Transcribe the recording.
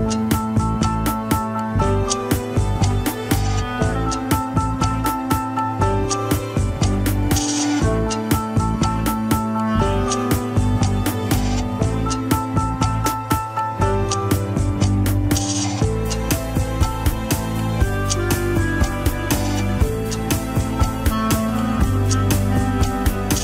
(no speech)